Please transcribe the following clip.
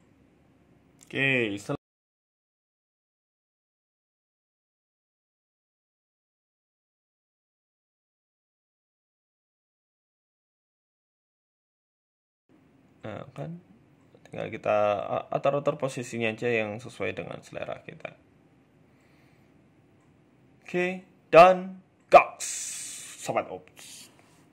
Oke, nah kan tinggal kita atur-atur posisinya aja yang sesuai dengan selera kita. Oke, dan goks sobat ops.